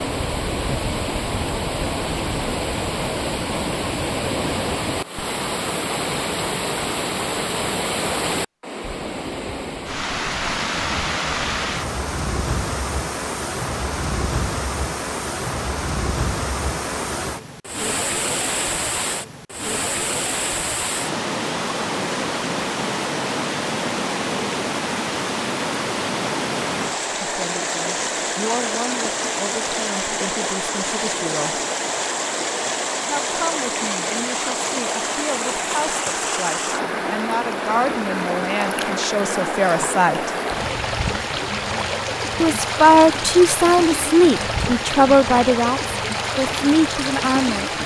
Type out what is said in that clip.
You are one with the overturned introducing to the hero. Now come with me, and you shall see a field with cowslips bright, and not a garden in the land can show so fair a sight. Who is far too sound asleep to be troubled by the rats, for sleep is an armor